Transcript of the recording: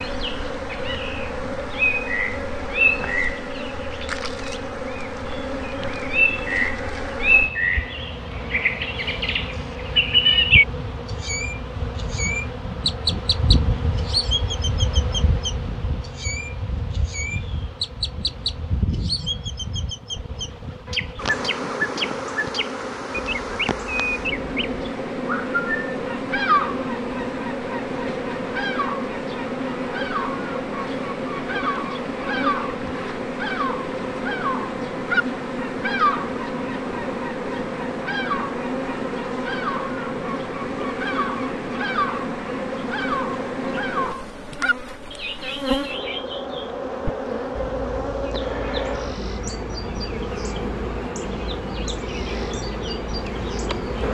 (no speech)